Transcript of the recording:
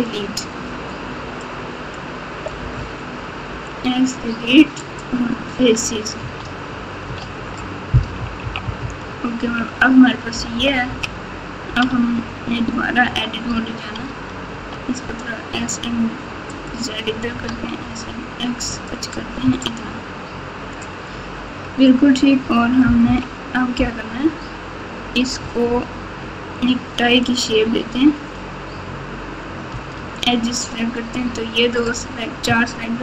delete. Next, delete faces. Okay ma'am, अब हमारे पास ये है। अब हमने दोबारा एडिट मोड में जाना, इस पर थोड़ा SMZ इधर करते हैं, SMX कुछ करते हैं इतना, बिल्कुल ठीक। और हमने अब क्या करना है, इसको एक टाई की शेप देते हैं, एजेस सेलेक्ट करते हैं, तो ये 2 सेलेक्ट 4 सेलेक्ट